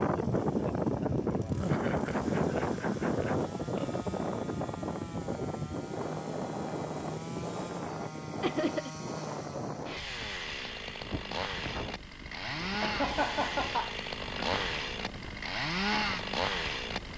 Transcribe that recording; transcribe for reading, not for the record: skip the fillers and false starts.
(no speech)